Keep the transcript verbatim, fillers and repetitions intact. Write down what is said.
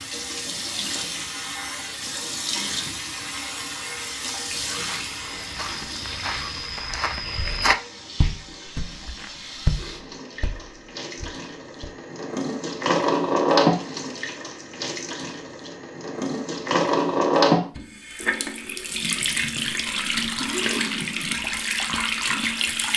(no speech)